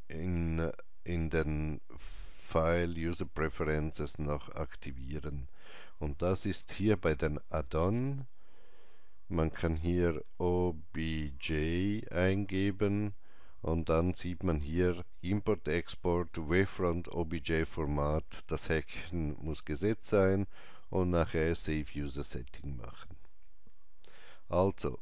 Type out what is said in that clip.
in den File User Preferences noch aktivieren. Und das ist hier bei den Add-on. Man kann hier OBJ eingeben und dann sieht man hier Import-Export Wavefront OBJ Format. Das Häkchen muss gesetzt sein und nachher Save User Setting machen. Also